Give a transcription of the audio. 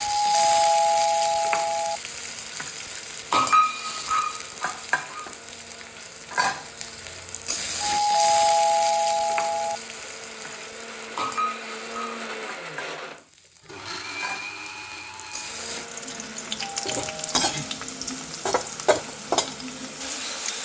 (no speech)